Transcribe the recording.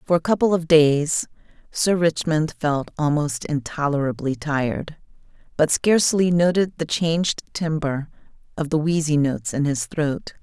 For a couple of days, Sir Richmond felt almost intolerably tired, but scarcely noted the changed timbre of the wheezy notes in his throat.